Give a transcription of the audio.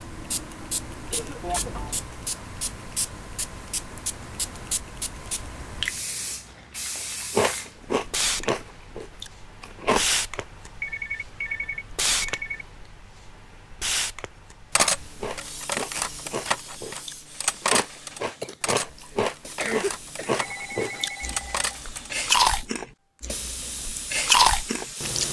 (no speech)